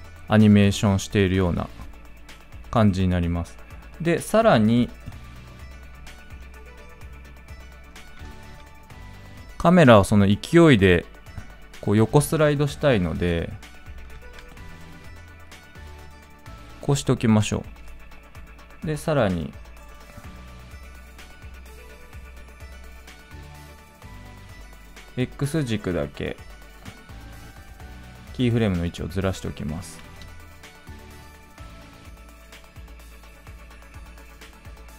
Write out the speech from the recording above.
アニメーションしているような感じになります。で、さらにカメラをその勢いでこう横スライドしたいので、こうしておきましょう。で、さらにX 軸だけキーフレームの位置をずらしておきます。